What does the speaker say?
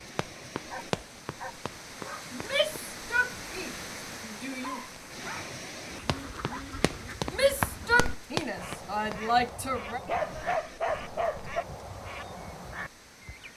Mr. Penis, I'd like to...